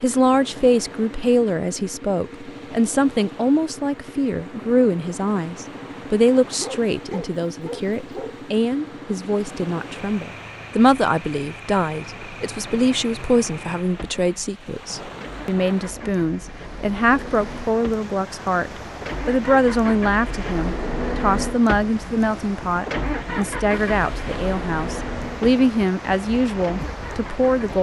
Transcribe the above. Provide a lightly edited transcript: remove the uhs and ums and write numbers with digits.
His large face grew paler as he spoke, and something almost like fear grew in his eyes, but they looked straight into those of the curate, and his voice did not tremble. The mother, I believe, died. It was believed she was poisoned for having betrayed secrets. They made into spoons. It half broke poor little Gluck's heart, but the brothers only laughed at him, tossed the mug into the melting pot, and staggered out to the alehouse, leaving him, as usual, to pour the gold